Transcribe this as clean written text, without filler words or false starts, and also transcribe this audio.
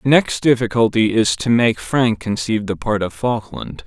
Next difficulty is to make Frank conceive the part of Falkland.